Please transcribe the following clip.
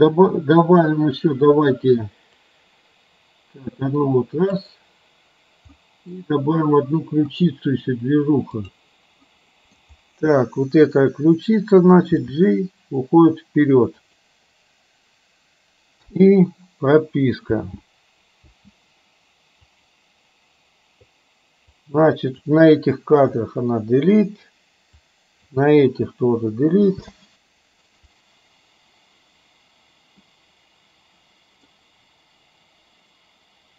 Добавим еще, давайте, так, вот раз. И добавим одну ключицу еще, движуха. Так, вот эта ключица, значит, G уходит вперед. И прописка. Значит, на этих кадрах она delete. На этих тоже delete.